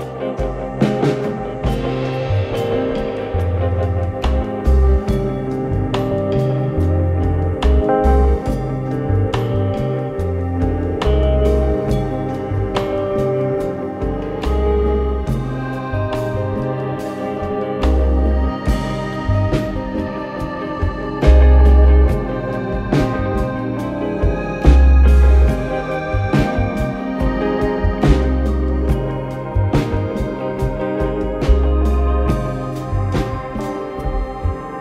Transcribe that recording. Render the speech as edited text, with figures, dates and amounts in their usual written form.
(no speech)